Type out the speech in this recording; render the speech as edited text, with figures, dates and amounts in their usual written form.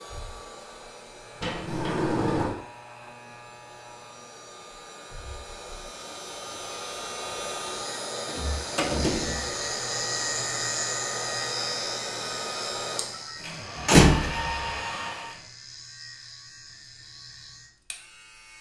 (no speech)